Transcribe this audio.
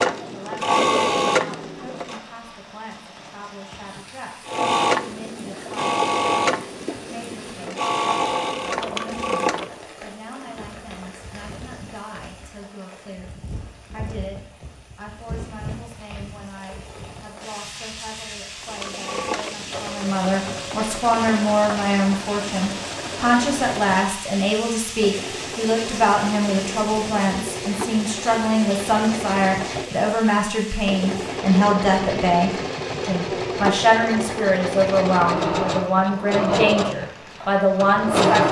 Squandered more of my own fortune. Conscious at last, and able to speak, he looked about him with a troubled glance, and seemed struggling with some desire that overmastered pain and held death at bay. My shuddering spirit is overwhelmed by the one grim danger, by the one specter